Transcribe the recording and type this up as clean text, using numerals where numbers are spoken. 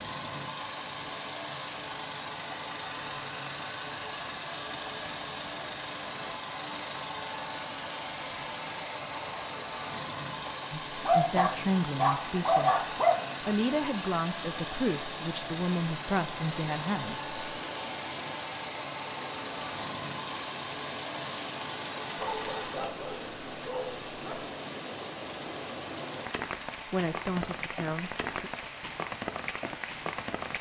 Zach trembling and speechless. Anita had glanced at the proofs which the woman had thrust into her hands. When I started to tell,